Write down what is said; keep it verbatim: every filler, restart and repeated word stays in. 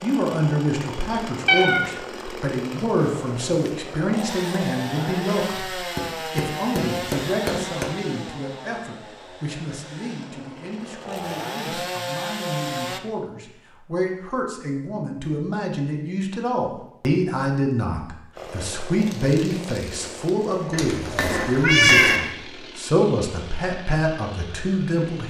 You are under Mister Packard's orders, but a word from so experienced a man would be welcome, if only to reconcile me to an effort which must lead to the indiscriminate use of my own orders, where it hurts a woman to imagine it used at all. Indeed, I did not. The sweet baby face, full of glee, was irresistible. So was the pat-pat of the two dimpled